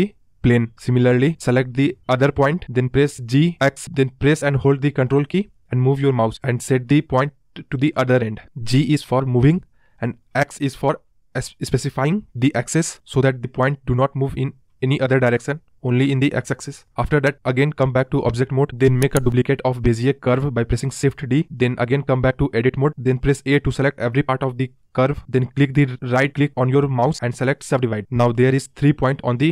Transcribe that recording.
plane. Similarly, select the other point, then press G, X, then press and hold the control key and move your mouse and set the point to the other end. G is for moving and X is for specifying the axis so that the point do not move in any other direction, only in the x-axis. After that, again come back to object mode, then make a duplicate of Bezier curve by pressing Shift D, then again come back to edit mode, then press A to select every part of the curve, then click the right click on your mouse and select subdivide. Now there is 3 points on the